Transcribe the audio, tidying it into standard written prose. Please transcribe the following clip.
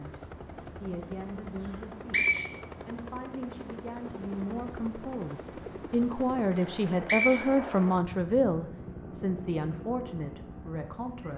He again resumed his seat, and finding she began to be more composed, inquired if she had ever heard from Montraville since the unfortunate rencontre.